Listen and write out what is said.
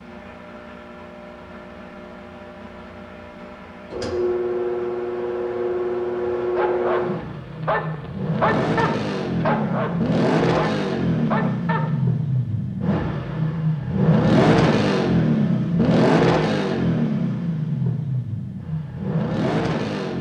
(no speech)